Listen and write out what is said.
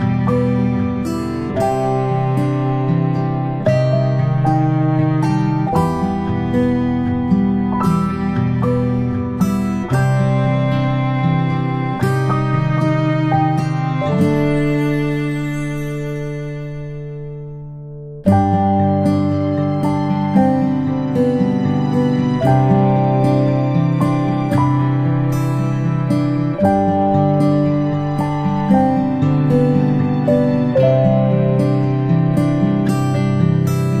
(no speech)